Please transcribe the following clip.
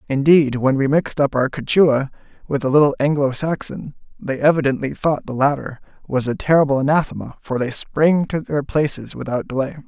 Indeed, when we mixed up our Quechua with a little Anglo-Saxon, they evidently thought the latter was a terrible anathema, for they sprang to their places without delay.